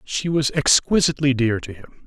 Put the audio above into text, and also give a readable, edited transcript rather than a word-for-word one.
She was exquisitely dear to him.